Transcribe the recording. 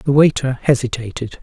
The waiter hesitated.